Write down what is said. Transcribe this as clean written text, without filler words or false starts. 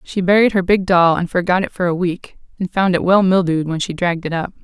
She buried her big doll and forgot it for a week, and found it well mildewed when she dragged it up.